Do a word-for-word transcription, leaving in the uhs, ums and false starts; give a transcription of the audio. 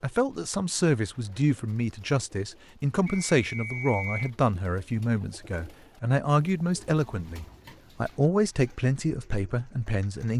I felt that some service was due from me to Justice in compensation of the wrong I had done her a few moments ago, and I argued most eloquently. I always take plenty of paper and pens and ink